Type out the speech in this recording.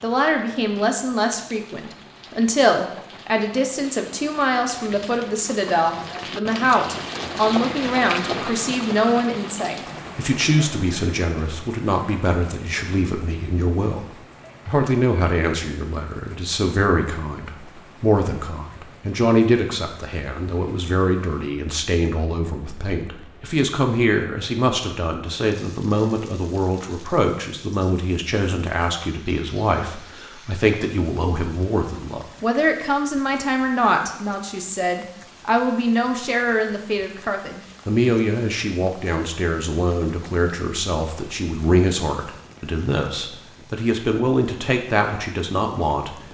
The latter became less and less frequent, until, at a distance of 2 miles from the foot of the citadel, the Mahout, on looking round, perceived no one in sight. If you choose to be so generous, would it not be better that you should leave it me in your will? I hardly know how to answer your letter. It is so very kind, more than kind. And Johnny did accept the hand, though it was very dirty and stained all over with paint. If he has come here, as he must have done, to say that the moment of the world's reproach is the moment he has chosen to ask you to be his wife, I think that you will owe him more than love. Whether it comes in my time or not, Malchus said, I will be no sharer in the fate of Carthage. Amelia, as she walked downstairs alone, declared to herself that she would wring his heart, but in this, that he has been willing to take that which he does not want